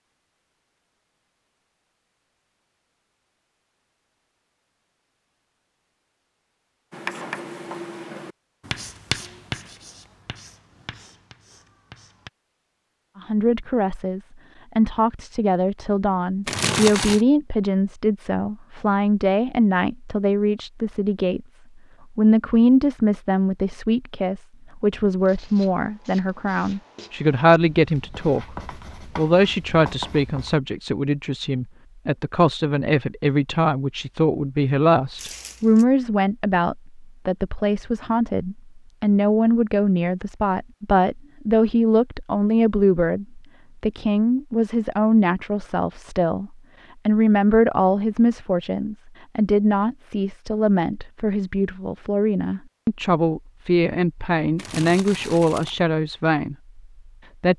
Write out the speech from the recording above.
100 caresses, and talked together till dawn. The obedient pigeons did so, flying day and night till they reached the city gates, when the queen dismissed them with a sweet kiss, which was worth more than her crown. She could hardly get him to talk, although she tried to speak on subjects that would interest him, at the cost of an effort every time which she thought would be her last. Rumors went about that the place was haunted, and no one would go near the spot. But, though he looked only a bluebird, the king was his own natural self still, and remembered all his misfortunes, and did not cease to lament for his beautiful Florina. Trouble, fear, and pain, and anguish all are shadows vain. That